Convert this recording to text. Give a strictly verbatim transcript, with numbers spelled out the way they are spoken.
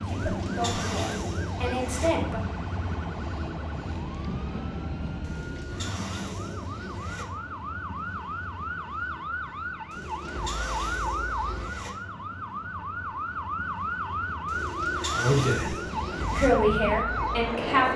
And instead, curly hair and cap